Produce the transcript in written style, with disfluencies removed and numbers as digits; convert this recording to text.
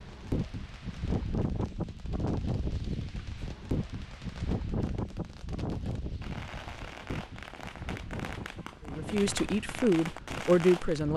Refuse to eat food or do prison